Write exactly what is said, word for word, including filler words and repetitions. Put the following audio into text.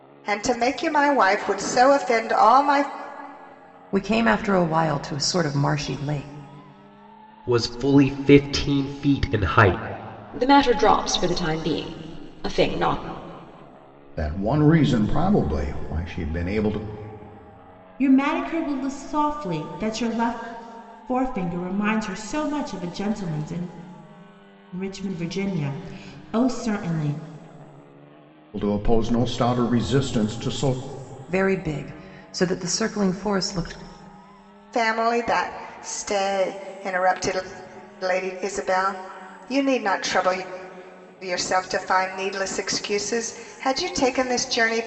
and to make you my wife would so offend all my... We came after a while to a sort of marshy lake. Was fully fifteen feet in height. The matter drops for the time being. A thing not... That one reason, probably, why she'd been able to... Your manicure will list softly that your left forefinger reminds her so much of a gentleman's in Richmond, Virginia. Oh, certainly. To oppose no stouter resistance to so... Very big, so that the circling forest looked... Family, that... Stay, interrupted Lady Isabel. You need not trouble yourself to find needless excuses. Had you taken this journey